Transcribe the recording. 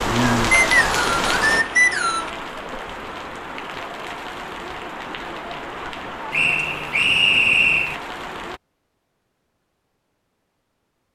(no speech)